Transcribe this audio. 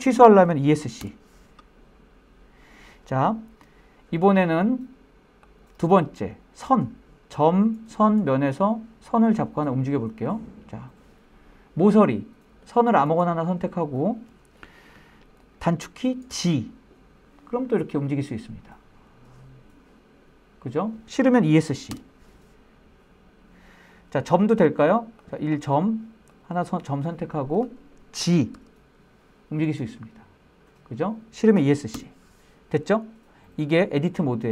취소하려면 ESC. 자, 이번에는 두 번째, 선. 점, 선, 면에서 선을 잡고 하나 움직여 볼게요. 자, 모서리. 선을 아무거나 하나 선택하고 단축키 G. 그럼 또 이렇게 움직일 수 있습니다. 그죠? 싫으면 ESC. 자, 점도 될까요? 자, 1점. 하나 점 선택하고 G. 움직일 수 있습니다. 그죠? 싫으면 ESC. 됐죠? 이게 에디트 모드예요.